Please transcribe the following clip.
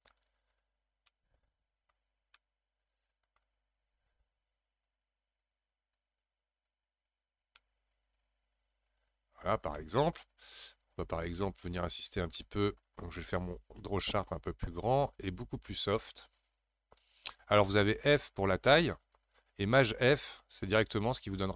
Voilà, par exemple. On va par exemple venir assister un petit peu. Donc, je vais faire mon draw sharp un peu plus grand et beaucoup plus soft. Alors, vous avez F pour la taille. Et Maj F, c'est directement ce qui vous donnera